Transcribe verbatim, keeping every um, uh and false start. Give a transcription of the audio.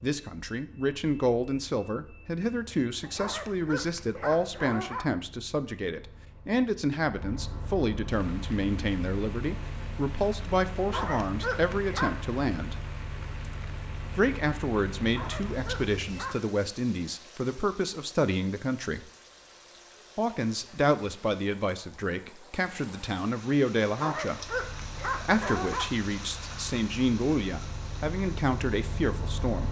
This country, rich in gold and silver, had hitherto successfully resisted all Spanish attempts to subjugate it, and its inhabitants, fully determined to maintain their liberty, repulsed by force of arms every attempt to land. Drake afterwards made two expeditions to the West Indies for the purpose of studying the country. Hawkins, doubtless by the advice of Drake, captured the town of Rio de la Hacha, after which he reached Saint Jean d'Ulloa, having encountered a fearful storm.